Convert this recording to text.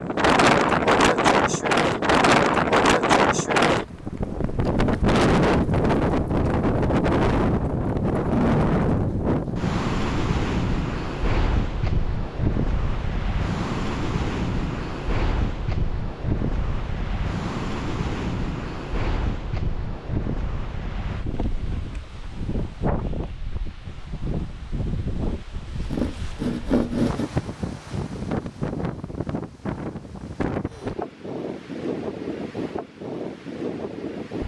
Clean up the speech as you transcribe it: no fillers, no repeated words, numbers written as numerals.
(no speech)